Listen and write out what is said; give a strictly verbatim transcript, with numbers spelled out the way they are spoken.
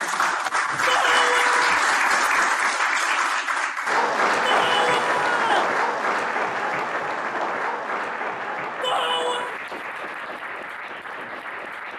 (no speech)